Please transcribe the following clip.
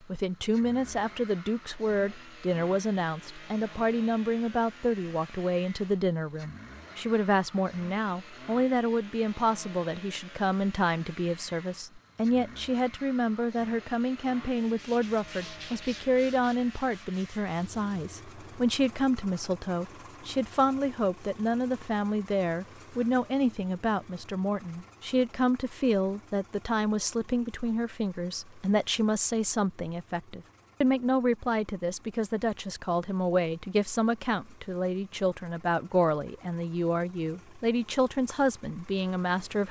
Within 2 minutes after the Duke's word, dinner was announced, and a party numbering about 30 walked away into the dinner room. She would have asked Morton now, only that it would be impossible that he should come in time to be of service. And yet she had to remember that her coming campaign with Lord Rufford must be carried on in part beneath her aunt's eyes. When she had come to Mistletoe, she had fondly hoped that none of the family there would know anything about Mr. Morton. She had come to feel that the time was slipping between her fingers, and that she must say something effective. She could make no reply to this because the Duchess called him away to give some account to Lady Chiltern about Goarly and the U.R.U., Lady Chiltern's husband being a Master of